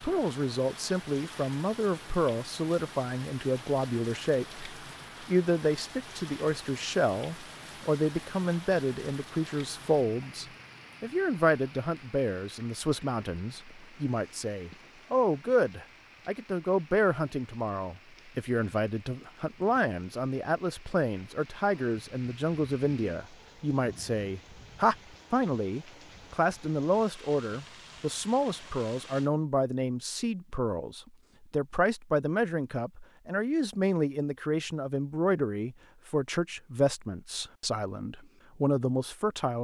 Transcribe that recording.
Pearls result simply from mother-of-pearl solidifying into a globular shape. Either they stick to the oyster's shell, or they become embedded in the creature's folds. If you're invited to hunt bears in the Swiss mountains, you might say, "Oh, good, I get to go bear hunting tomorrow." If you're invited to hunt lions on the Atlas Plains or tigers in the jungles of India, you might say, "Ha!" Finally, classed in the lowest order, the smallest pearls are known by the name seed pearls. They're priced by the measuring cup and are used mainly in the creation of embroidery for church vestments. Island, one of the most fertile